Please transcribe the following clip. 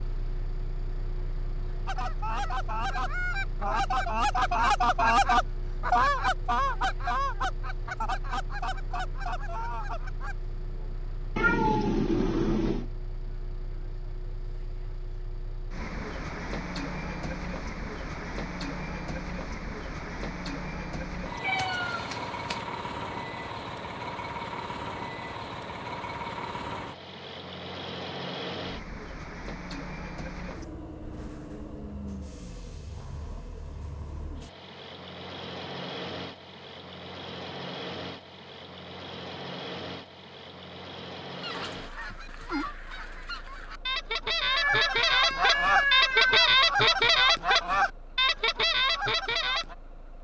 (no speech)